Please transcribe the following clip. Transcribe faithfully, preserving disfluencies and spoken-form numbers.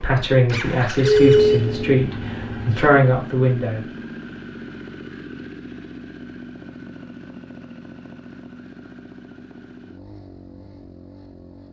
pattering as the asses hooves in the street and throwing up the window.